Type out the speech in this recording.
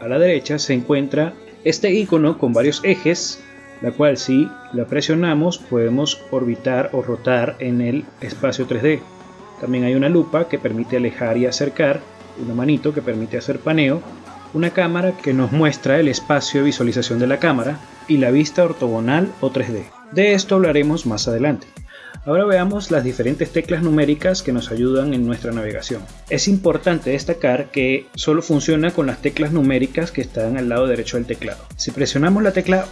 a la derecha se encuentra este icono con varios ejes, la cual si la presionamos podemos orbitar o rotar en el espacio 3D. También hay una lupa que permite alejar y acercar, una manito que permite hacer paneo, una cámara que nos muestra el espacio de visualización de la cámara y la vista ortogonal o 3D. De esto hablaremos más adelante. Ahora veamos las diferentes teclas numéricas que nos ayudan en nuestra navegación. Es importante destacar que solo funciona con las teclas numéricas que están al lado derecho del teclado. Si presionamos la tecla